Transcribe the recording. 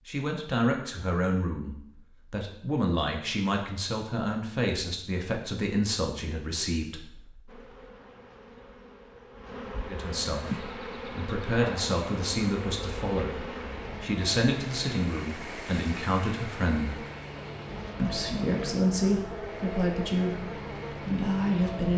She went direct to her own room, that, womanlike, she might consult her own face as to the effects of the insult she had received, and prepared herself for the scene that was to follow. She descended to the sitting room and encountered her friend. "Your Excellency," replied the Jew, "and I have been